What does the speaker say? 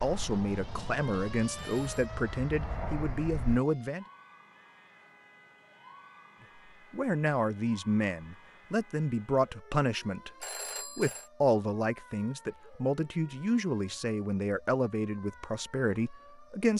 also made a clamor against those that pretended he would be of no advantage. Where now are these men? Let them be brought to punishment, with all the like things that multitudes usually say when they are elevated with prosperity, against